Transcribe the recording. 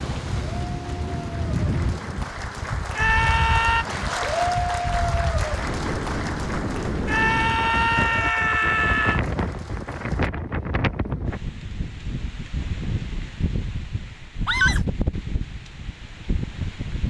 (no speech)